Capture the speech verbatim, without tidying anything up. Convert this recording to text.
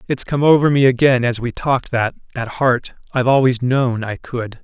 It's come over me again as we talked that, at heart, I've always known I could.